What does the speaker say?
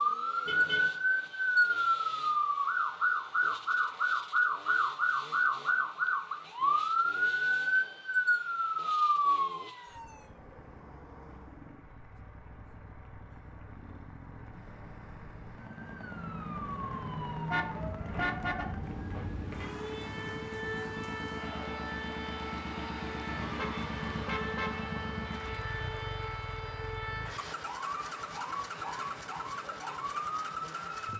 (no speech)